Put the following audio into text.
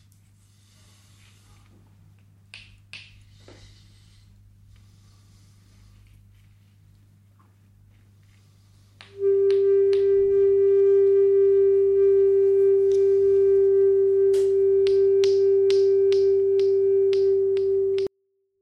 (no speech)